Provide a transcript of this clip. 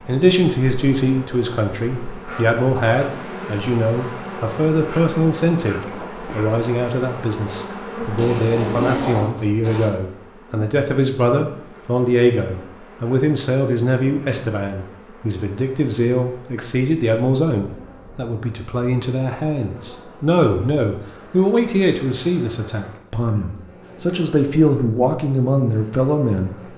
In addition to his duty to his country, the Admiral had, as you know, a further personal incentive arising out of that business aboard the Encarnacion a year ago, and the death of his brother, Don Diego, and with him sailed his nephew Esteban, whose vindictive zeal exceeded the Admiral's own. That would be to play into their hands. No, we will wait here to receive this attack upon him, such as they feel who, walking among their fellow men,